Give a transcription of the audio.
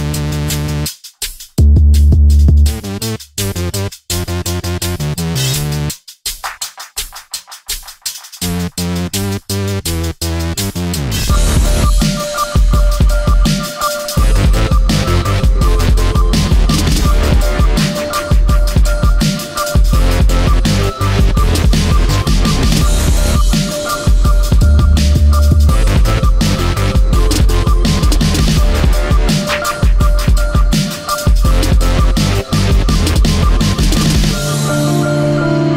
(no speech)